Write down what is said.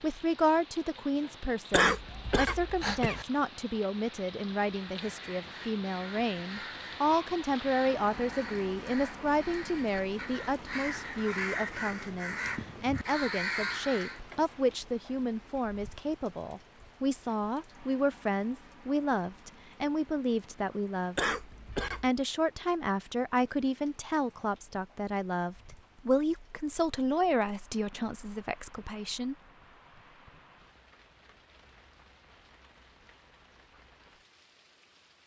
With regard to the queen's person, a circumstance not to be omitted in writing the history of a female reign, all contemporary authors agree in ascribing to Mary the utmost beauty of countenance and elegance of shape of which the human form is capable. We saw, we were friends, we loved, and we believed that we loved. And a short time after I could even tell Klopstock that I loved. Will you consult a lawyer as to your chances of exculpation?